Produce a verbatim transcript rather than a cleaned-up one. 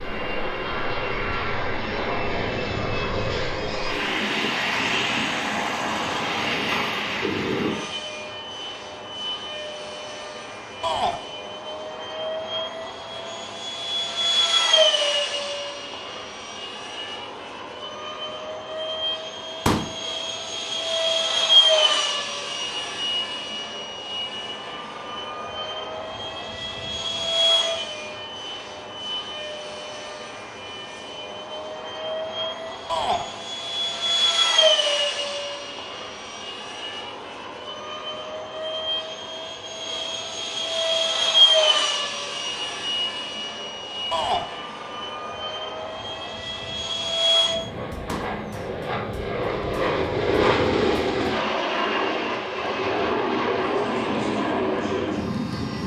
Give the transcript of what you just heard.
(no speech)